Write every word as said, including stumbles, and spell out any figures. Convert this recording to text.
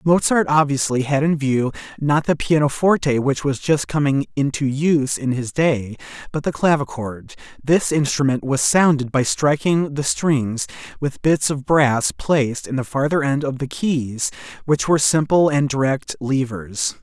Mozart obviously had in view not the pianoforte, which was just coming into use in his day, but the clavichord. This instrument was sounded by striking the strings with bits of brass placed in the farther end of the keys, which were simple and direct levers.